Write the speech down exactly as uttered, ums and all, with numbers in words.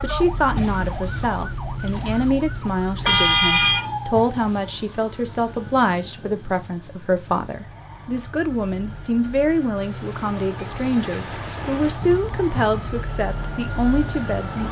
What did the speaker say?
But she thought not of herself, and the animated smile she gave him told how much she felt herself obliged for the preference of her father. This good woman seemed very willing to accommodate the strangers, who were soon compelled to accept the only two beds in